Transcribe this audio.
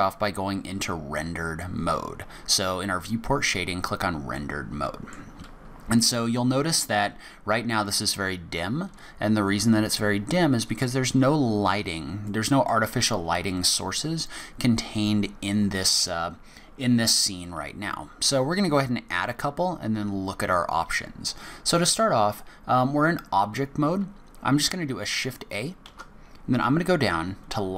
off by going into rendered mode. So in our viewport shading, click on rendered mode. And so you'll notice that right now this is very dim, and the reason that it's very dim is because there's no lighting, there's no artificial lighting sources contained in this scene right now. So we're going to go ahead and add a couple and then look at our options. So to start off, we're in object mode. I'm just going to do a Shift A, and then I'm going to go down to